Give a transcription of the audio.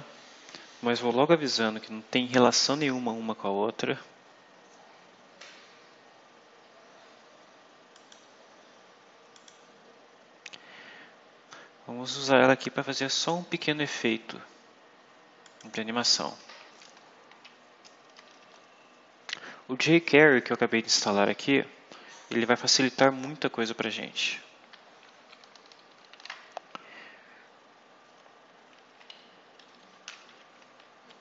mas vou logo avisando que não tem relação nenhuma uma com a outra. Vamos usar ela aqui para fazer só um pequeno efeito de animação. O jQuery que eu acabei de instalar aqui, ele vai facilitar muita coisa para a gente.